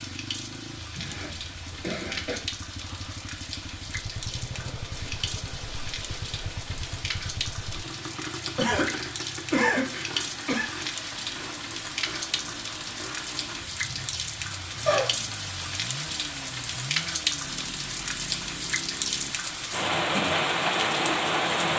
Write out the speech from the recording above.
(no speech)